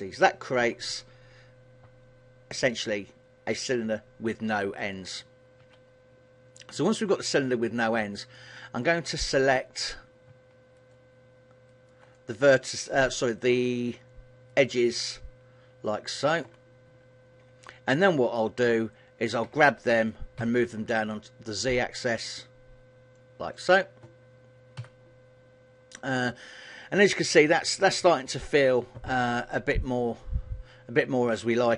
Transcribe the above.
So that creates essentially a cylinder with no ends. So once we've got the cylinder with no ends, I'm going to select the the edges like so, and then what I'll do is I'll grab them and move them down onto the Z-axis like so. And as you can see, that's starting to feel a bit more as we like